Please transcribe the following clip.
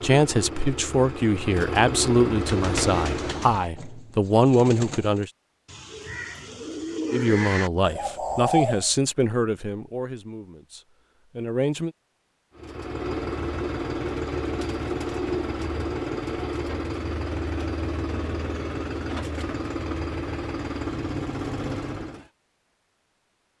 Chance has pitchforked you here absolutely to my side. I, the one woman who could understand. Give your Mona life. Nothing has since been heard of him or his movements. An arrangement.